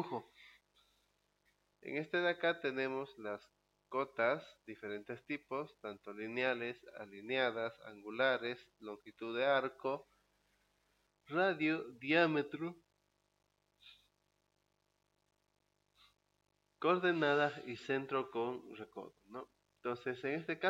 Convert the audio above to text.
En este de acá tenemos las cotas, diferentes tipos, tanto lineales, alineadas, angulares, longitud de arco, radio, diámetro, coordenadas y centro con recodo, ¿no? Entonces en este caso